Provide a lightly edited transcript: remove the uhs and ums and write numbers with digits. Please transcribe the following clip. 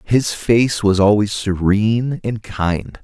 His face was always serene and kind.